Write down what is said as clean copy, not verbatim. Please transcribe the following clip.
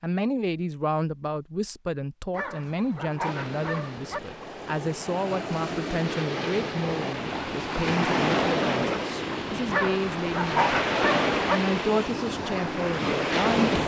and many ladies round about whispered and talked, and many gentlemen lullingly whispered, as they saw what marked attention with great humility was paying to the little apprentice. "Mrs. Gay is Lady Margaret, and my daughter's as cheerful as they dance